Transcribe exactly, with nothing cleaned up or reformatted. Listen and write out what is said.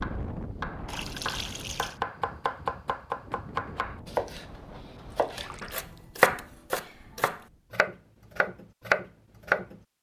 (no speech)